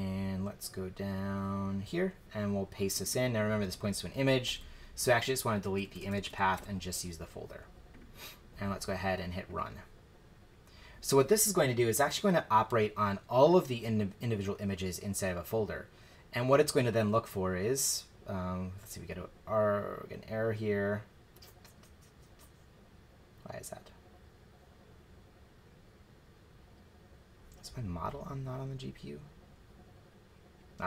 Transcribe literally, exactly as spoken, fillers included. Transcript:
And let's go down here and we'll paste this in. Now remember, this points to an image. So actually I just want to delete the image path and just use the folder. And let's go ahead and hit run. So what this is going to do is actually going to operate on all of the ind individual images inside of a folder. And what it's going to then look for is, um, let's see, we get, a, our, get an error here. Why is that? Is my model on, not on the G P U?